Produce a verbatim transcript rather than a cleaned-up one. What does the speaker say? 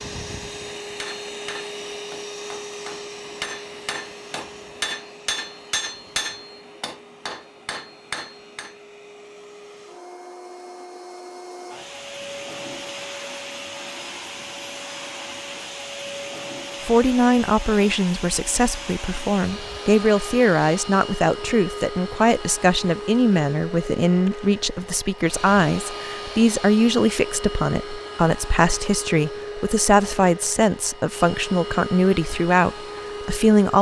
forty-nine operations were successfully performed. Gabriel theorized, not without truth, that in quiet discussion of any manner within reach of the speaker's eyes, these are usually fixed upon it, on its past history, with a satisfied sense of functional continuity throughout, a feeling